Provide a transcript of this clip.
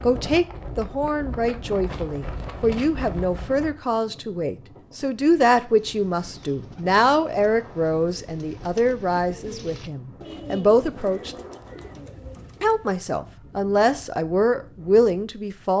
Go take the horn right joyfully, for you have no further cause to wait. So do that which you must do." Now Eric rose, and the other rises with him, and both approached. "I cannot help myself, unless I were willing to be false.